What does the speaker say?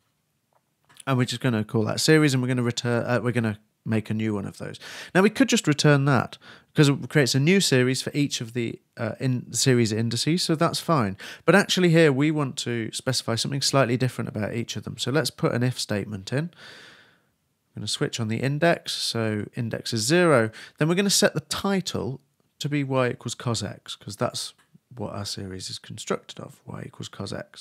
And we're just going to call that series, and we're going to return. We're going to make a new one of those. Now we could just return that because it creates a new series for each of the series indices, so that's fine. But actually here we want to specify something slightly different about each of them. So let's put an if statement in. I'm going to switch on the index, so index is 0. Then we're going to set the title to be y equals cos x, because that's what our series is constructed of, y equals cos x.